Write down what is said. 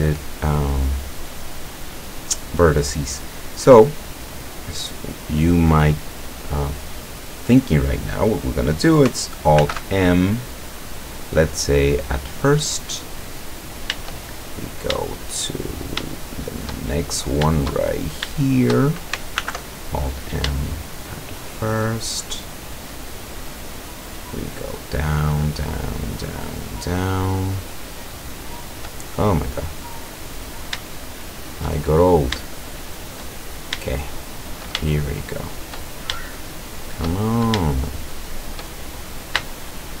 vertices. So as you might thinking right now, what we're gonna do, it's Alt M, let's say at first we go to the next one right here, Alt M at first, we go down, down, down, down. Oh my god, I got old. Okay, here we go. Come on.